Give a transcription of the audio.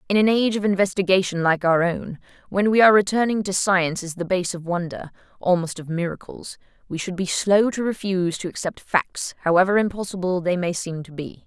In an age of investigation like our own, when we are returning to science as the base of wonder, almost of miracles, we should be slow to refuse to accept facts, however impossible they may seem to be.